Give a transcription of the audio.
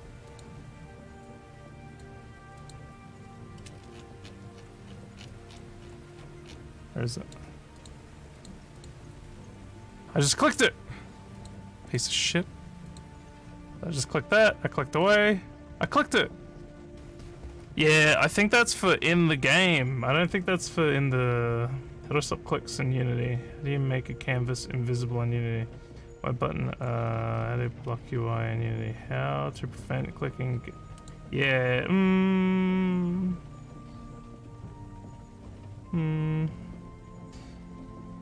Where is it? I just clicked it! Piece of shit. I just clicked that. I clicked away. I clicked it! Yeah, I think that's for in the game. I don't think that's for in the... How do I stop clicks in Unity? How do you make a canvas invisible in Unity? My button, how do you block UI in Unity? How to prevent clicking? Yeah,